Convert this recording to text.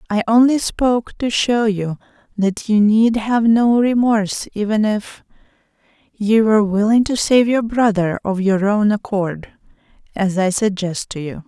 I only spoke to show you that you need have no remorse, even if you were willing to save your brother of your own accord, as I suggest to you.